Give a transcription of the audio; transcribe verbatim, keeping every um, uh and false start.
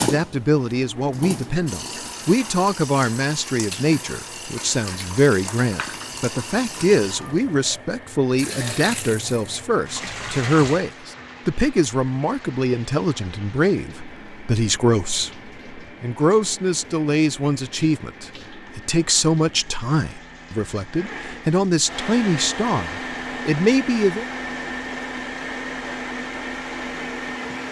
Adaptability is what we depend on. We talk of our mastery of nature, which sounds very grand, but the fact is we respectfully adapt ourselves first to her ways. The pig is remarkably intelligent and brave, but he's gross. And grossness delays one's achievement. It takes so much time, reflected, and on this tiny star, it may be a